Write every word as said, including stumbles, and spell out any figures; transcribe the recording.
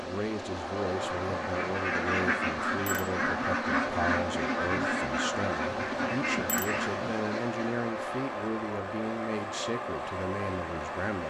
raised his voice when he had been ordered away from three little protective piles of earth and stone, each of which had been an engineering feat worthy of being made sacred to the man-lover's grandmother.